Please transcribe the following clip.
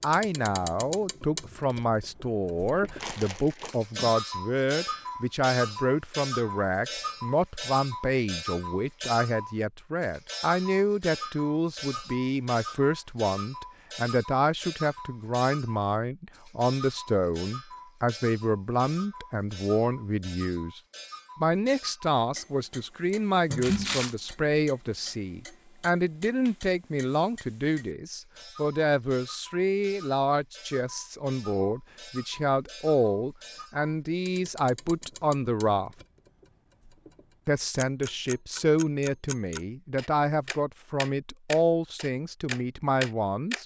I now took from my store the book of God's word, which I had brought from the wreck, not one page of which I had yet read. I knew that tools would be my first want, and that I should have to grind mine on the stone, as they were blunt and worn with use. My next task was to screen my goods from the spray of the sea. And it didn't take me long to do this, for there were 3 large chests on board which held all, and these I put on the raft that sent the ship so near to me that I have got from it all things to meet my wants,